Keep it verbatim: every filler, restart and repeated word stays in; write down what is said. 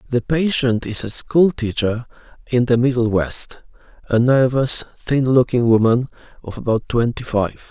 The patient is a schoolteacher in the Middle West, a nervous, thin-looking woman of about twenty-five.